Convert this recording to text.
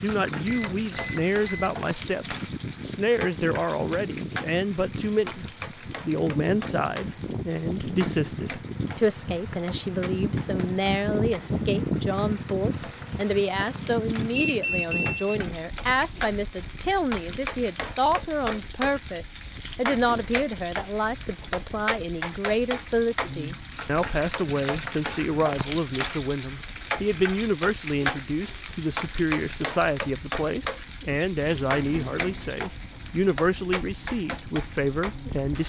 Do not you weave snares about my steps? Snares there are already, and but too many." The old man sighed, and desisted. To escape, and as she believed, so narrowly escape John Thorpe, and to be asked so immediately on his joining her, asked by Mr. Tilney as if he had sought her on purpose, it did not appear to her that life could supply any greater felicity. Now passed away since the arrival of Mr. Wyndham. He had been universally introduced to the superior society of the place, and, as I need hardly say, universally received with favor and